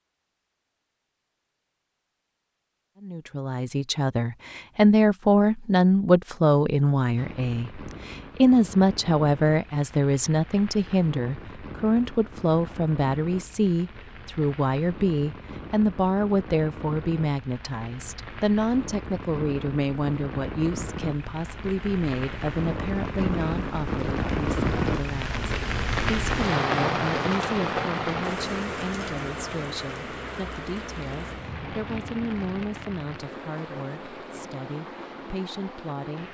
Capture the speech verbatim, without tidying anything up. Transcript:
neutralize each other, and therefore none would flow in wire A. Inasmuch, however, as there is nothing to hinder, current would flow from battery C through wire B, and the bar would therefore be magnetized. The non-technical reader may wonder what use can possibly be made of an apparently non-operative piece of apparatus. These phenomena are easy of comprehension and demonstration. Of the details, there was an enormous amount of hard work, study, patient plodding,